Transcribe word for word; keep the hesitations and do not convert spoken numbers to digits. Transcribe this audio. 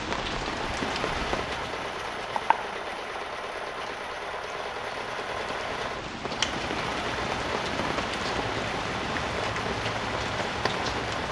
(no speech)